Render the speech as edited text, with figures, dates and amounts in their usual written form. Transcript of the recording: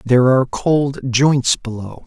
There are cold joints below.